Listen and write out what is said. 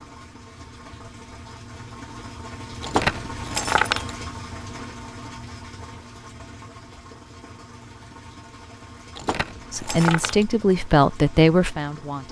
And instinctively felt that they were found wanting.